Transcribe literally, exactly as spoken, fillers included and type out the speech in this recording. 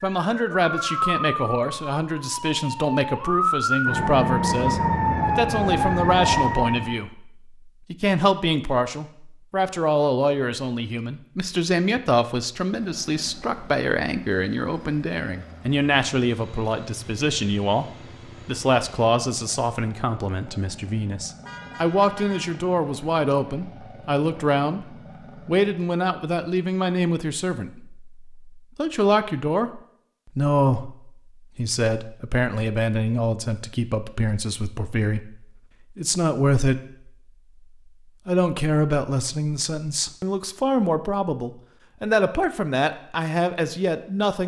From a hundred rabbits you can't make a horse, a hundred suspicions don't make a proof, as the English proverb says. But that's only from the rational point of view. You can't help being partial, for after all, a lawyer is only human. Mister Zamyatov was tremendously struck by your anger and your open daring. And you're naturally of a polite disposition, you all. This last clause is a softening compliment to Mister Venus. I walked in as your door was wide open. I looked round, waited and went out without leaving my name with your servant. Don't you lock your door? No, he said, apparently abandoning all attempt to keep up appearances with Porphyry. It's not worth it. I don't care about lessening the sentence. It looks far more probable, and that apart from that, I have as yet nothing